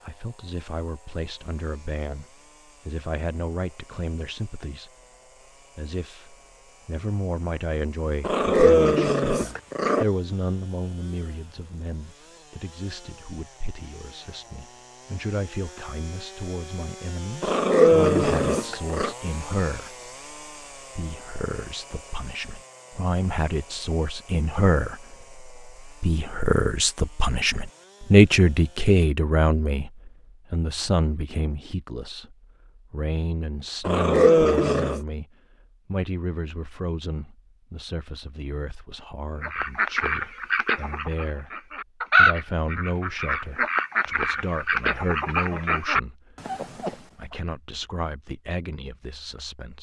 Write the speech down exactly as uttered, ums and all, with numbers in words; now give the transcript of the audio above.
I felt as if I were placed under a ban, as if I had no right to claim their sympathies, as if nevermore might I enjoy the privilege. There was none among the myriads of men that existed who would pity or assist me. And should I feel kindness towards my enemies? Crime had its source in her. Be hers the punishment. Crime had its source in her. Be hers the punishment. Nature decayed around me, and the sun became heatless. Rain and snow poured around me. Mighty rivers were frozen. The surface of the earth was hard and chilly and bare, and I found no shelter. It was dark, and I heard no motion. I cannot describe the agony of this suspense.